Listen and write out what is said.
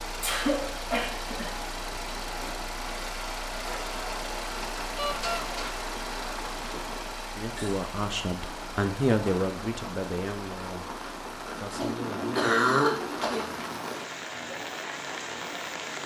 They were ushered, and here they were greeted by the young man.